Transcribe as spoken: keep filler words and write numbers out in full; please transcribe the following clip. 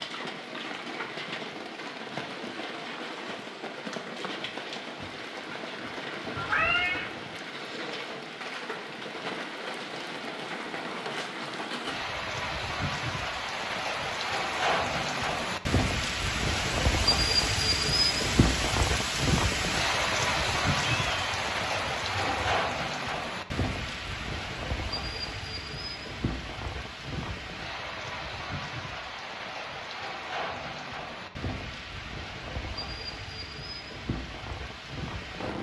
(no speech)